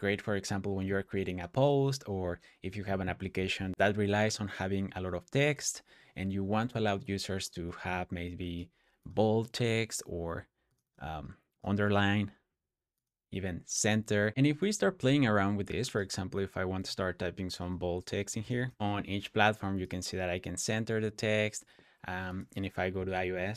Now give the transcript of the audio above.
great, for example, when you're creating a post, or if you have an application that relies on having a lot of text and you want to allow users to have maybe bold text or underline, even center. And if we start playing around with this, for example, if I want to start typing some bold text in here, on each platform, you can see that I can center the text. And if I go to iOS,